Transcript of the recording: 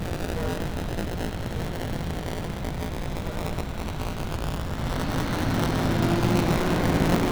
(no speech)